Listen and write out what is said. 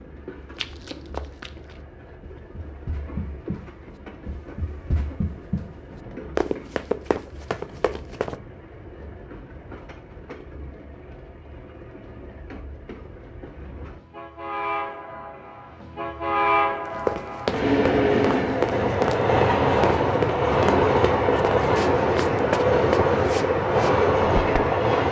(no speech)